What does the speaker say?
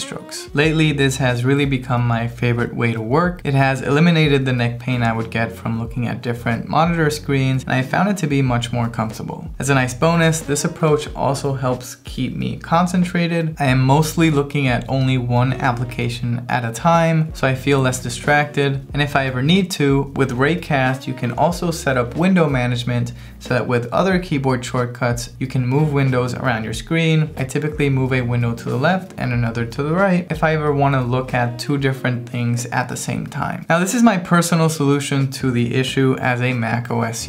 strokes. Lately, this has really become my favorite way to work. It has eliminated the neck pain I would get from looking at different monitor screens, and I found it to be much more comfortable. As a nice bonus, this approach also helps keep me concentrated. I am mostly looking at only one application at a time, so I feel less distracted. And if I ever need to, with Raycast, you can also set up window management so that with other keyboard shortcuts, you can move windows around your screen. I typically move a window to the left and another to the right if I ever want to look at two different things at the same time. Now, this is my personal solution to the issue as a Mac OS